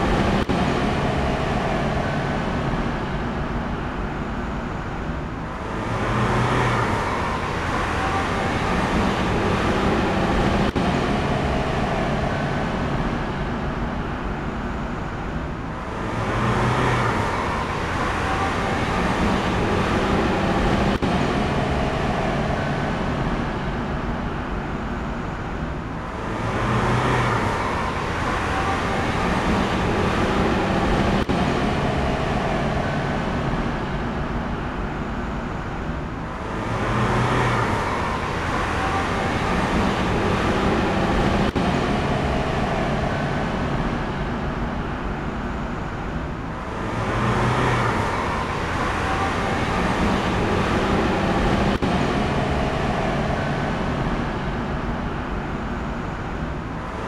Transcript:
(no speech)